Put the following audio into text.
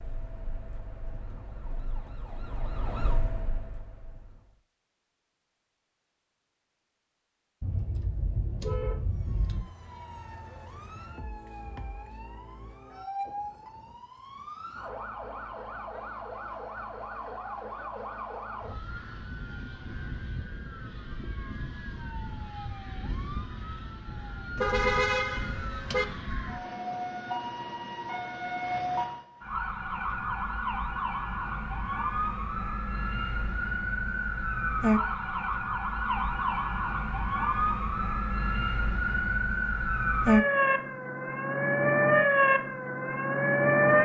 Mm. Mm.